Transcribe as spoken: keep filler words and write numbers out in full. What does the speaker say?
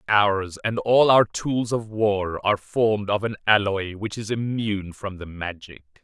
Ours and all our tools of war are formed of an alloy which is immune from the magic.